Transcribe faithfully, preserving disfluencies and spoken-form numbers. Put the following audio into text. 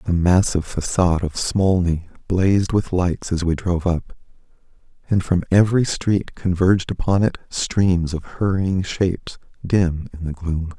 The massive facade of Smolny blazed with lights as we drove up, and from every street converged upon it streams of hurrying shapes, dim in the gloom.